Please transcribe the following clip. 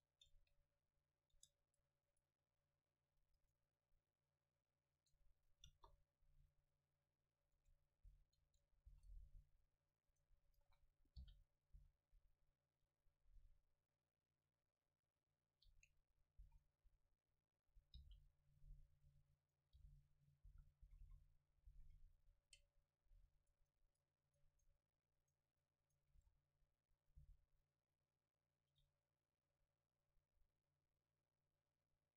(no speech)